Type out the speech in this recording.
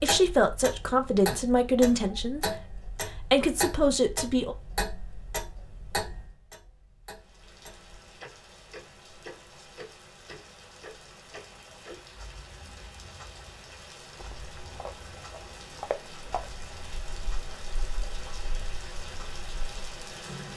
If she felt such confidence in my good intentions, and could suppose it to be